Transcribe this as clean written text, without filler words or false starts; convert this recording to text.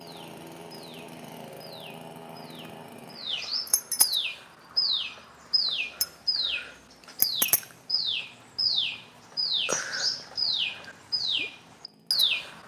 (no speech)